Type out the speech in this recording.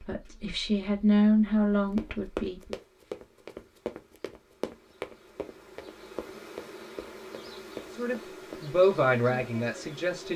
But if she had known how long it would be, sort of bovine ragging that suggests to